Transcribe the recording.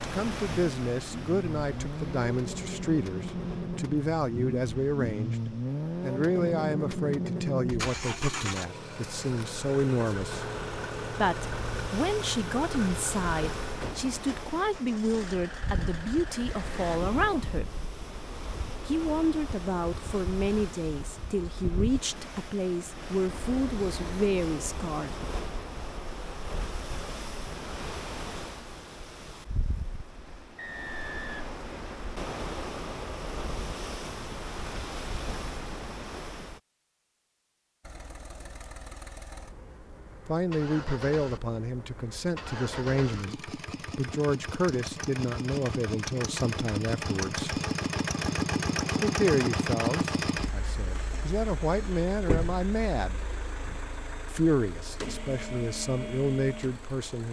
Come to business, Good and I took the diamonds to Streeter's to be valued as we arranged, and really I am afraid to tell you what they took them at. It seems so enormous. But when she got inside, she stood quite bewildered at the beauty of all around her. He wandered about for many days till he reached a place where food was very scarce. Finally, we prevailed upon him to consent to this arrangement, but George Curtis did not know of it until some time afterwards. "Look here, you fellows," I said. "Is that a white man, or am I mad?" Furious, especially as some ill-natured person